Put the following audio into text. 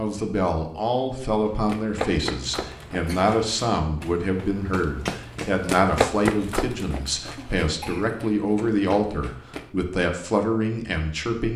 of the bell, all fell upon their faces, and not a sound would have been heard, had not a flight of pigeons passed directly over the altar, with that fluttering and chirping